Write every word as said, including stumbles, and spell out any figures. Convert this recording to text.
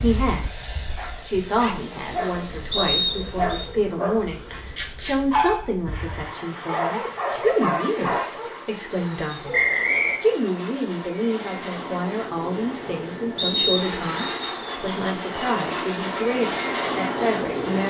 He had. She thought he had once or twice before the fatal morning shown something like affection for her. "Two years!" exclaimed Dawkins. "Do you really believe I can acquire all these things in so short a time?" But my surprise would be greater at Frederick's merry